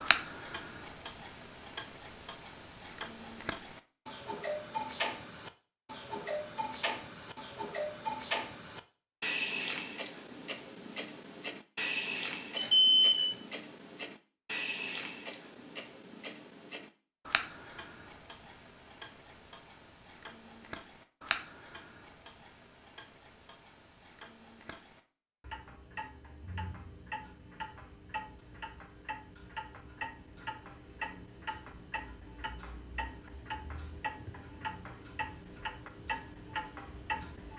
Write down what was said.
(no speech)